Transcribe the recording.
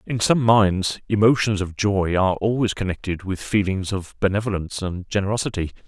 In some minds, emotions of joy are always connected with feelings of benevolence and generosity.